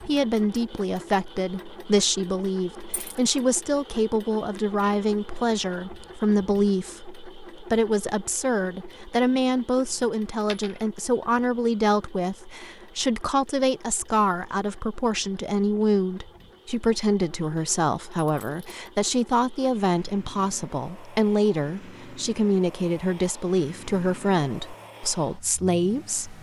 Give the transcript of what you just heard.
He had been deeply affected, this she believed, and she was still capable of deriving pleasure from the belief. But it was absurd that a man both so intelligent and so honorably dealt with should cultivate a scar out of proportion to any wound. She pretended to herself, however, that she thought the event impossible, and later she communicated her disbelief to her friend. Sold slaves?